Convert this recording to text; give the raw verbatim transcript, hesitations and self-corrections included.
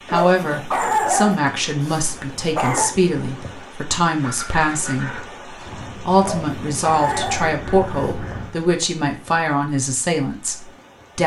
However, some action must be taken speedily, for time was passing. Altamont resolved to try a porthole through which he might fire on his assailants.